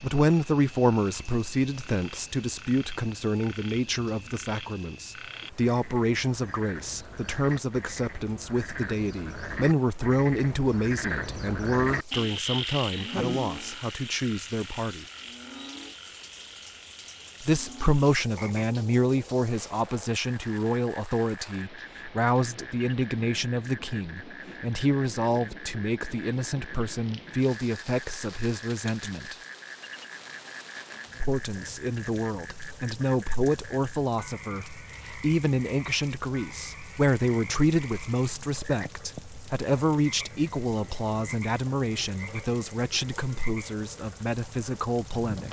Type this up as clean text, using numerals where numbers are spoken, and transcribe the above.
But when the reformers proceeded thence to dispute concerning the nature of the sacraments, the operations of grace, the terms of acceptance with the deity, men were thrown into amazement and were, during some time, at a loss how to choose their party. This promotion of a man merely for his opposition to royal authority roused the indignation of the king, and he resolved to make the innocent person feel the effects of his resentment. Importance in the world, and no poet or philosopher, even in ancient Greece, where they were treated with most respect, had ever reached equal applause and admiration with those wretched composers of metaphysical polemic.